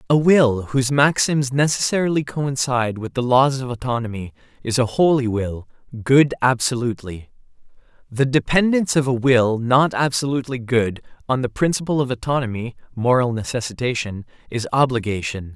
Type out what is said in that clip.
A will whose maxims necessarily coincide with the laws of autonomy is a holy will, good absolutely. The dependence of a will not absolutely good on the principle of autonomy, moral necessitation, is obligation.